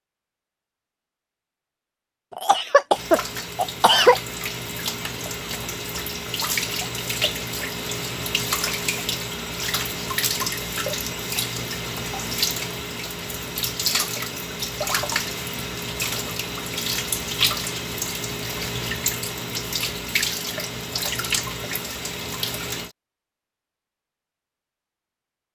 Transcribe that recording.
(no speech)